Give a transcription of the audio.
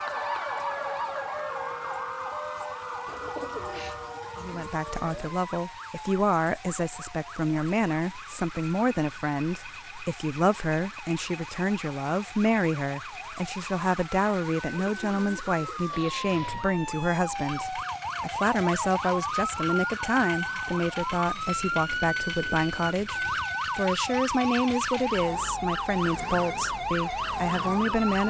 We went back to Arthur Lovell. If you are, as I suspect from your manner, something more than a friend, if you love her, and she returns your love, marry her, and she shall have a dowry that no gentleman's wife need be ashamed to bring to her husband. I flatter myself I was just in the nick of time, the Major thought as he walked back to Woodbine Cottage. For as sure as my name is what it is, my friend means bold. I have only been a man